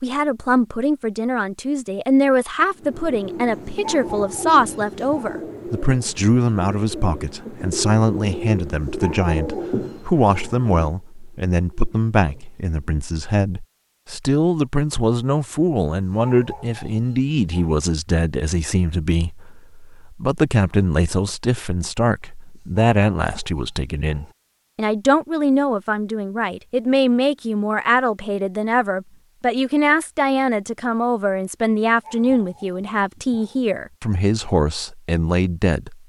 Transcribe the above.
We had a plum pudding for dinner on Tuesday, and there was half the pudding and a pitcher full of sauce left over. The prince drew them out of his pocket and silently handed them to the giant, who washed them well and then put them back in the prince's head. Still, the prince was no fool and wondered if indeed he was as dead as he seemed to be. But the captain lay so stiff and stark that at last he was taken in. And I don't really know if I'm doing right. It may make you more addlepated than ever, but you can ask Diana to come over and spend the afternoon with you and have tea here. From his horse and lay dead